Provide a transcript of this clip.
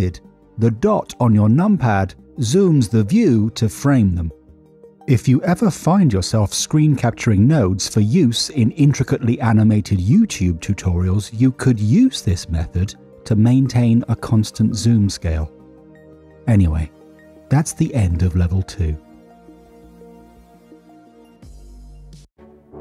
The dot on your numpad zooms the view to frame them. If you ever find yourself screen capturing nodes for use in intricately animated YouTube tutorials, you could use this method to maintain a constant zoom scale. Anyway, that's the end of level 2.